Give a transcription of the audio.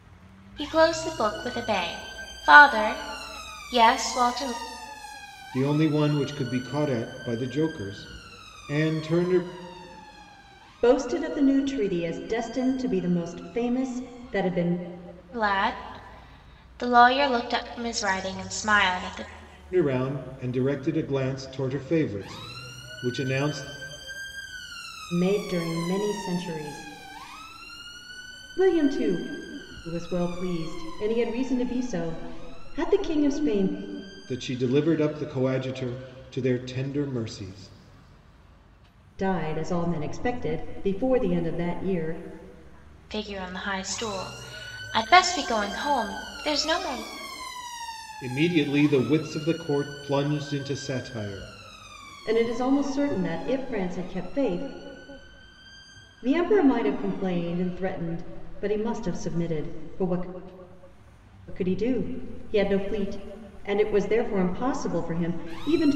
He closed the book with a bang. "Father." "Yes, Walter?" "The only one which could be caught at by the jokers. Anne Turner boasted of the new treaty as destined to be the most famous that had been..." "Lad?" The lawyer looked up from his writing and smiled at the... around and directed a glance toward her favorites, which announced... "made during many centuries." William, too, who was well pleased, and he had reason to be so, had the King of Spain... that she delivered up the coadjutor to their tender mercies. Died, as all men expected, before the end of that year. Figure on the high stool. "I'd best be going home. There's no one..." Immediately the wits of the court plunged into satire. And it is almost certain that if France had kept faith, the Emperor might have complained and threatened, but he must have submitted, for what could he do? He had no fleet, and it was therefore impossible for him even to